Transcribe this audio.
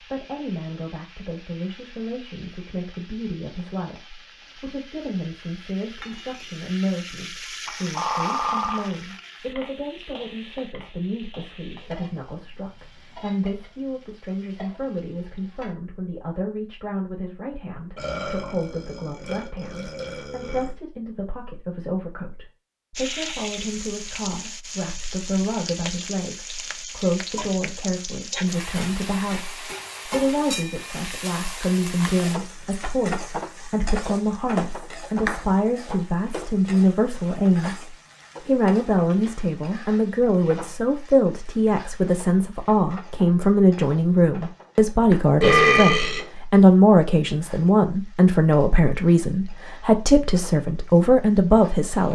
Let any man go back to those delicious relations which make the beauty of his life, which have given him sincerest instruction and nourishment, being sweet and main. It was against the wooden surface beneath the sleeve that his knuckles struck, and this view of the stranger's infirmity was confirmed when the other reached round with his right hand, took hold of the gloved left hand, and thrust it into the pocket of his overcoat. Edgar followed him to his car, wrapped the rug about his legs, closed the door carefully, and returned to the house. It arouses itself at last from these endearments as toys, and puts on the harness, and aspires to vast and universal aims. He rang a bell on his table, and the girl who had so filled T.X. with a sense of awe came from an adjoining room. His bodyguard was Fred, and on more occasions than one, and for no apparent reason, had tipped his servant over and above his salary.